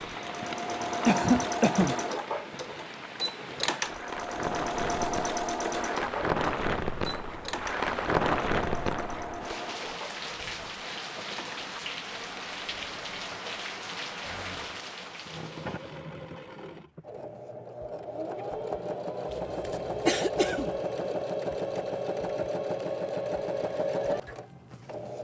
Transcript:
(no speech)